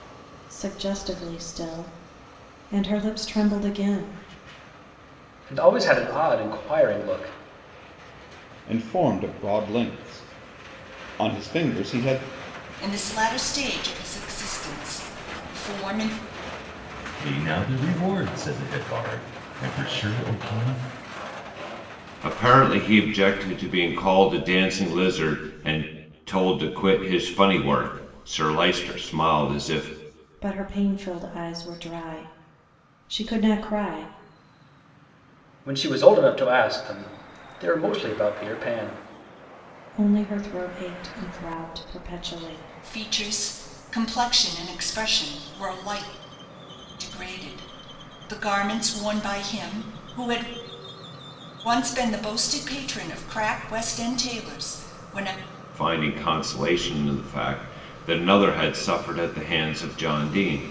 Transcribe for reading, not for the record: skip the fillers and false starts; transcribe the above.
suggestively still, and her lips trembled again. And always had an odd, inquiring look. And formed of broad links. On his fingers he had... In this latter stage of his existence, form and... "Be now the reward," said the head bard. "And for sure, O King." Apparently he objected to being called a dancing lizard and told to quit his funny work. Sir Leicester smiled as if... But her pain-filled eyes were dry. She could not cry. When she was old enough to ask them, they were mostly about Peter Pan. Only her throat ached and throbbed perpetually. Features, complexion, and expression were alike, degraded. The garments worn by him, who had once been the boasted patron of crack West End tailors, when finding consolation in the fact that another had suffered at the hands of John Dene.